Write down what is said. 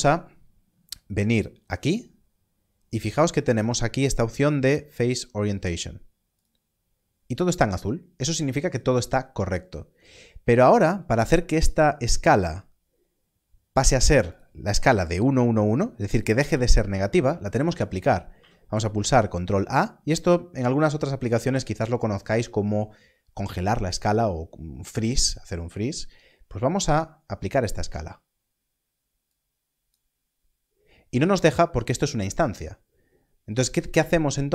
a venir aquí y fijaos que tenemos aquí esta opción de Face Orientation. Y todo está en azul. Eso significa que todo está correcto. Pero ahora, para hacer que esta escala pase a ser la escala de 1, 1, 1, es decir, que deje de ser negativa, la tenemos que aplicar. Vamos a pulsar Control A, y esto en algunas otras aplicaciones quizás lo conozcáis como congelar la escala o un freeze, hacer un freeze. Pues vamos a aplicar esta escala. Y no nos deja porque esto es una instancia. Entonces, ¿qué hacemos entonces?